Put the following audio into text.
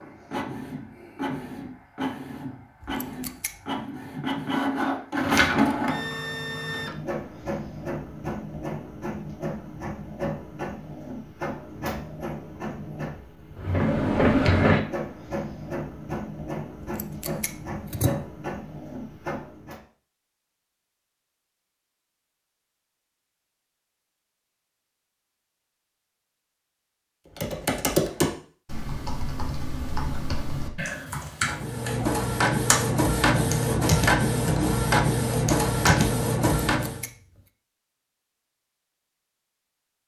(no speech)